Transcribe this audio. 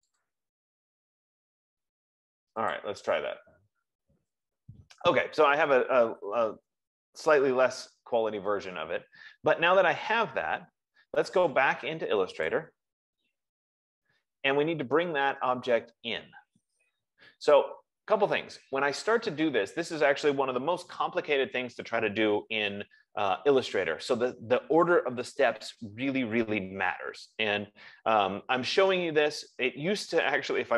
All right, let's try that. Okay, so I have a slightly less quality version of it. But now that I have that, let's go back into Illustrator. And we need to bring that object in. So a couple things. When I start to do this, this is actually one of the most complicated things to try to do in Illustrator. So the order of the steps really, really matters. And I'm showing you this. It used to actually, if I